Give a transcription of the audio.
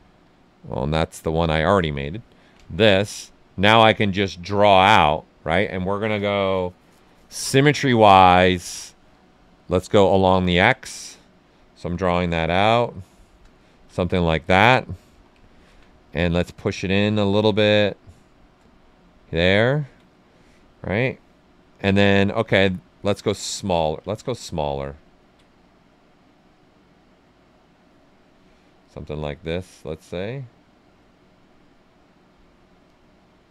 Well, and that's the one I already made. This, now I can just draw out, right? And we're going to go symmetry-wise. Let's go along the X. So I'm drawing that out. Something like that. And let's push it in a little bit. There. Right? And then, okay, let's go smaller. Let's go smaller. Something like this, let's say.